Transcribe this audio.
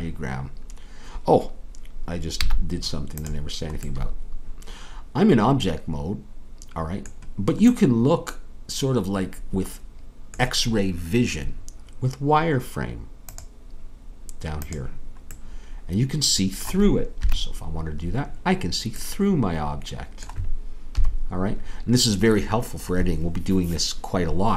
diagram. Oh, I just did something I never said anything about. I'm in object mode, all right, but you can look sort of like with X-ray vision with wireframe down here, and you can see through it. So if I want to do that, I can see through my object. All right, and this is very helpful for editing. We'll be doing this quite a lot.